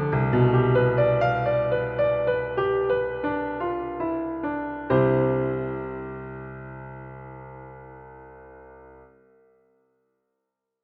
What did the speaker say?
(no speech)